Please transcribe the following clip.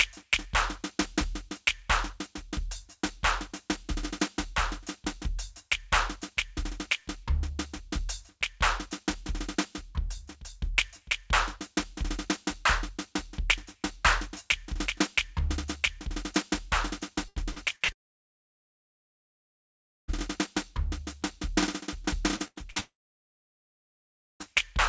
(no speech)